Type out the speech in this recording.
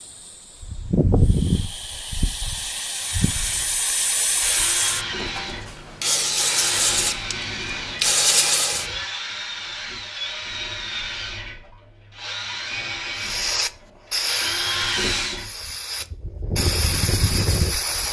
(no speech)